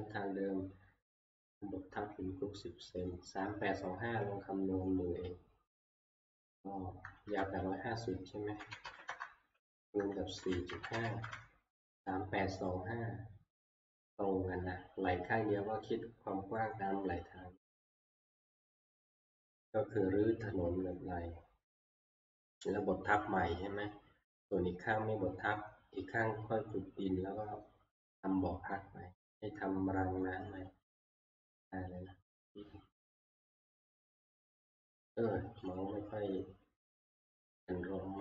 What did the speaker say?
ทางเดิมบททั้งหินกรุ10 เซน 3825ลองคำนวณดูเองก็ยาว850ใช่ไหมคูณกับ 4.5 3825ตรงกันนะไหลข้างเดียวก็คิดความกว้างตามไหลทางก็คือรื้อถนนแบบไหลแล้วบดทับใหม่ใช่ไหมส่วนอีกข้างไม่บดทับอีกข้างค่อยขุดดินแล้วก็ทำบ่อพักใหม่ให้ทำรังน้ำใหม่ได้เลยนะมองไม่ค่อยเป็นร้อน